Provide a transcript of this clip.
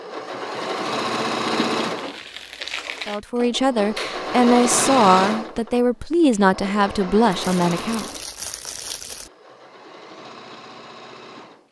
Felt for each other, and I saw that they were pleased not to have to blush on that account.